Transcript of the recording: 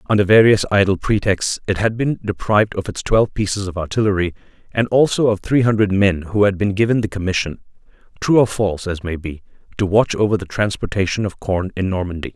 Under various idle pretexts, it had been deprived of its 12 pieces of artillery and also of 300 men who had been given the commission, true or false as may be, to watch over the transportation of corn in Normandy.